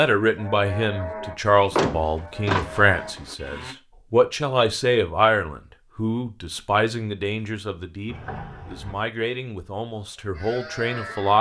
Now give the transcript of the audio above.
letter written by him to Charles the Bald, King of France, he says, "What shall I say of Ireland, who, despising the dangers of the deep, is migrating with almost her whole train of philosophers